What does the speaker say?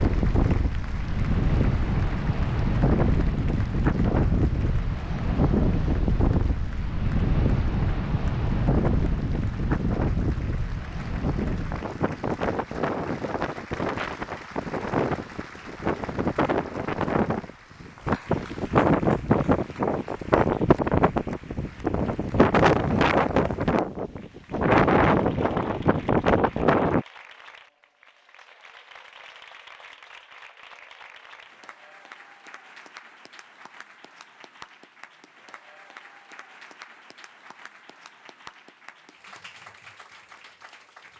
(no speech)